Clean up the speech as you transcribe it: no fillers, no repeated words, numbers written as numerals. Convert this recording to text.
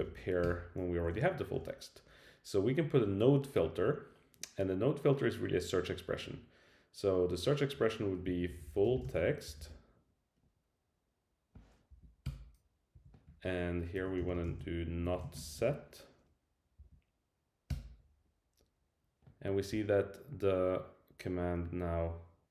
appear when we already have the full text. So we can put a node filter, and the node filter is really a search expression. So the search expression would be full text. And here we want to do not set. And we see that the command now